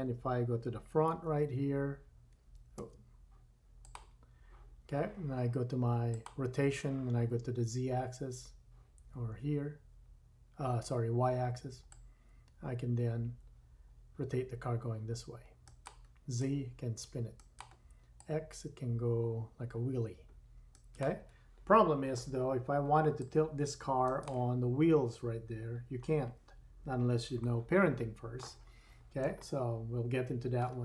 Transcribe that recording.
And if I go to the front right here, okay, and I go to my rotation and I go to the Z-axis over here, Y-axis, I can then rotate the car going this way. Z can spin it. X, it can go like a wheelie. Okay. The problem is though, if I wanted to tilt this car on the wheels right there, you can't, not unless you know parenting first. Okay, so we'll get into that one.